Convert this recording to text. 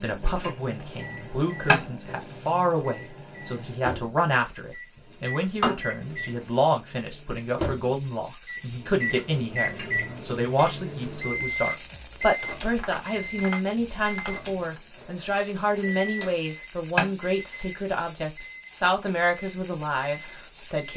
Then a puff of wind came and blew Curdken's hat far away, so that he had to run after it. And when he returned, she had long finished putting up her golden locks, and he couldn't get any hair. So they watched the geese till it was dark. But, Bertha, I have seen him many times before, and striving hard in many ways for one great sacred object. South America's was alive, said Kate.